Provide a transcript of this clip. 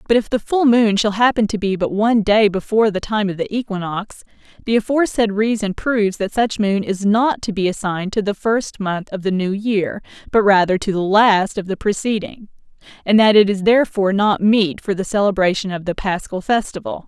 But if the full moon shall happen to be but 1 day before the time of the equinox, the aforesaid reason proves that such moon is not to be assigned to the first month of the new year, but rather to the last of the preceding, and that it is therefore not meet for the celebration of the Paschal festival.